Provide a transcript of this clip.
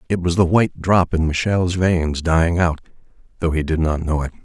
It was the white drop in Michel's veins dying out, though he did not know it.